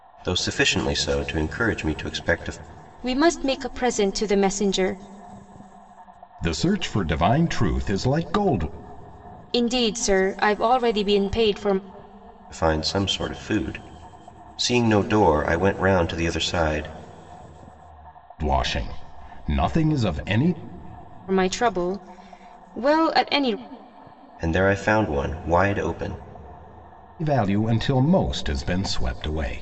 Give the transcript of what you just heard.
though sufficiently so to encourage me to expect a... We must make a present to the messenger. The search for divine truth is like gold. Indeed, sir, I've already been paid for... to find some sort of food. Seeing no door, I went round to the other side. Washing. Nothing is of any... For my trouble. Well, at any... And there I found one, wide open. Value until most has been swept away.